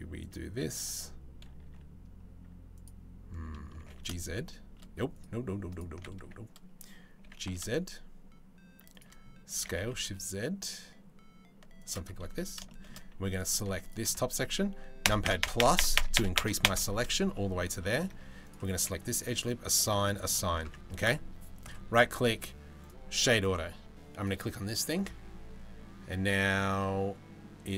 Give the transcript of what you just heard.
we do this? GZ. Nope. No. GZ. Scale, Shift Z. Something like this. We're going to select this top section. Numpad plus to increase my selection all the way to there. We're going to select this edge loop, assign. Okay. Right click, shade auto. I'm going to click on this thing. And now